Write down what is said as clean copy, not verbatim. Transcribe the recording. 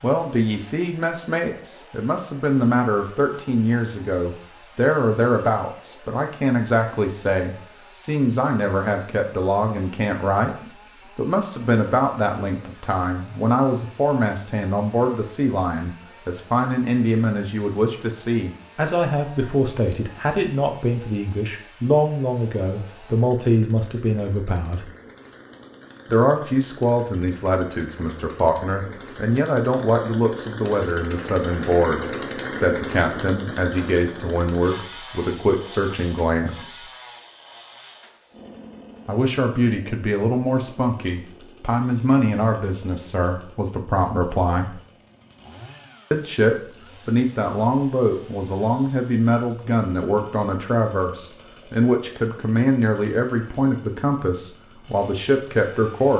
"Well, do ye see, messmates, it must have been the matter of 13 years ago, there or thereabouts, but I can't exactly say, seeing's I never have kept a log and can't write, but must have been about that length of time, when I was a foremast hand on board the Sea Lion, as fine an Indiaman as you would wish to see." As I have before stated, had it not been for the English, long, long ago, the Maltese must have been overpowered. "There are few squalls in these latitudes, Mr. Falconer, and yet I don't like the looks of the weather in the southern board," said the captain, as he gazed to windward, with a quick searching glance. "I wish our Beauty could be a little more spunky. Time is money in our business, sir," was the prompt reply. Midship, beneath that long boat, was a long heavy-metalled gun that worked on a traverse, and which could command nearly every point of the compass, while the ship kept her course.